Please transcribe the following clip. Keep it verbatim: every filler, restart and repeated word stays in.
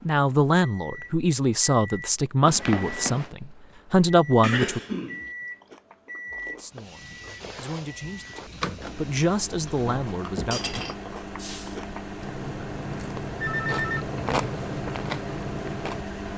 Now the landlord, who easily saw that the stick must be worth something, hunted up one which was snoring. He was going to change the tune, but just as the landlord was about to